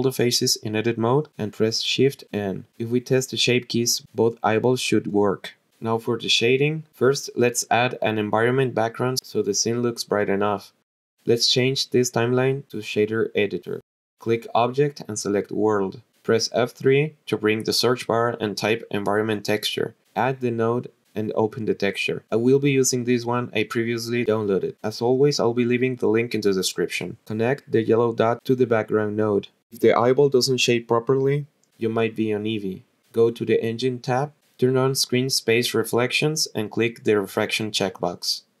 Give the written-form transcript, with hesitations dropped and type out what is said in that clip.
the faces in edit mode and press Shift N. If we test the shape keys, both eyeballs should work. Now for the shading, first let's add an environment background so the scene looks bright enough. Let's change this timeline to Shader Editor. Click Object and select World. Press F3 to bring the search bar and type Environment Texture. Add the node and open the texture. I will be using this one I previously downloaded. As always, I'll be leaving the link in the description. Connect the yellow dot to the background node. If the eyeball doesn't shade properly, you might be on Eevee. Go to the Engine tab, turn on Screen Space Reflections and click the Refraction checkbox.